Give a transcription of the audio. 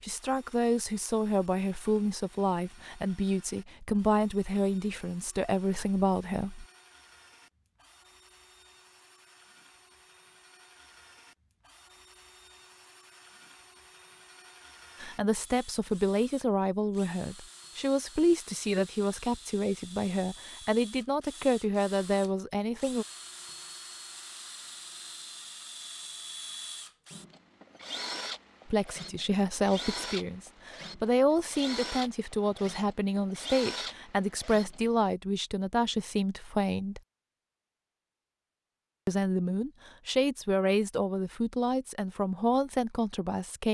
She struck those who saw her by her fullness of life and beauty, combined with her indifference to everything about her. And the steps of a belated arrival were heard. She was pleased to see that he was captivated by her, and it did not occur to her that there was anything. Complexity she herself experienced, but they all seemed attentive to what was happening on the stage, and expressed delight which to Natasha seemed feigned. And the moon, shades were raised over the footlights, and from horns and contrabass came